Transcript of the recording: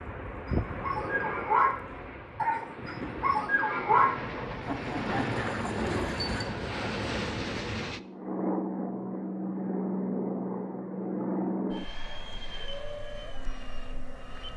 (no speech)